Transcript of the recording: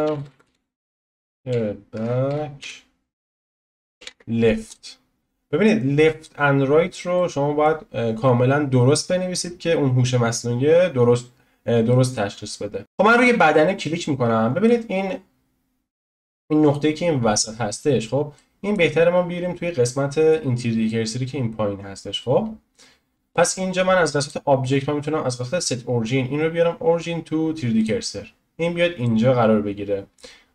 Evet, back left. ببینید left and right رو شما باید کاملا درست بنویسید که اون هوش مصنوعی درست تشخیص بده. خب من روی بدنه کلیک میکنم. ببینید این نقطه‌ای که این وسط هستش، خب این بهتره ما بیاریم توی قسمت اینتریکرسری که این پایین هستش. خب پس اینجا من از قسمت آبجکت من میتونم از قسمت set origin این رو بیارم origin to 3D cursor. این بیاد اینجا قرار بگیره.